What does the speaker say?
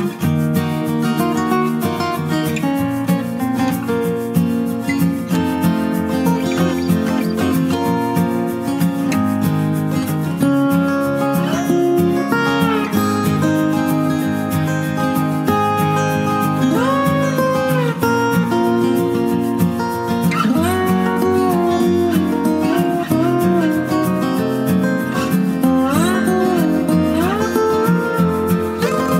(no speech)